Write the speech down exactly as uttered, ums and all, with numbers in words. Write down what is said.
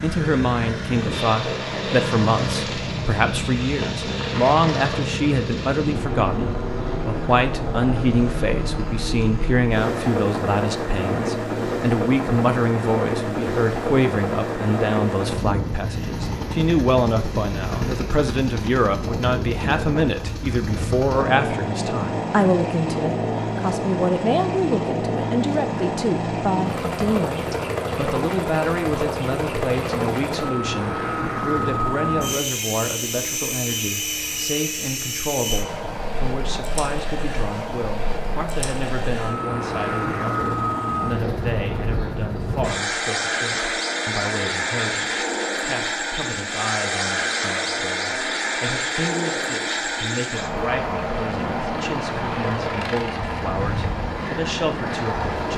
Into her mind came the thought that for months, perhaps for years, long after she had been utterly forgotten, a white, unheeding face would be seen peering out through those latticed panes, and a weak, muttering voice would be heard quavering up and down those flagged passages. She knew well enough by now that the President of Europe would not be half a minute, either before or after his time. I will look into it. Cost me what it may, I will look into it, and directly, too, by daylight. But the little battery with its metal plates and a weak solution proved a perennial reservoir of electrical energy, safe and controllable, from which supplies could be drawn at will. Martha had never been on one side or the other. None of they had ever done far to and by way of intelligence. Cat covered his eyes on the sun's square, and his fingers itched to make it bright and cozy with chintz curtains and bowls of flowers, and a shelf or two of porch.